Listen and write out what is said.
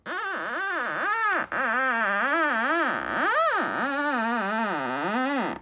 (no speech)